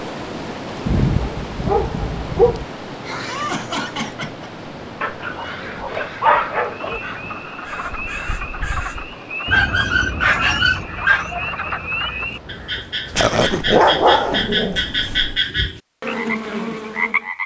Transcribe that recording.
(no speech)